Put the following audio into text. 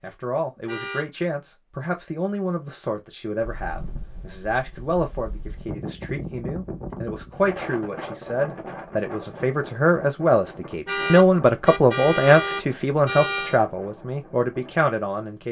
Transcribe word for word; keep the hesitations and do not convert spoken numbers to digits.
After all, it was a great chance, perhaps the only one of the sort that she would ever have. Mrs. Ashe could well afford to give Katy this treat, he knew, and it was quite true what she said, that it was a favor to her as well as to Katy. "No one but a couple of old aunts too feeble in health to travel with me, or to be counted on in case